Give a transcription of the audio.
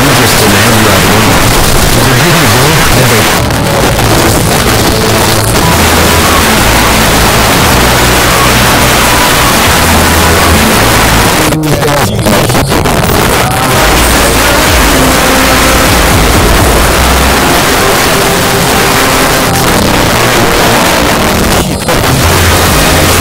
(no speech)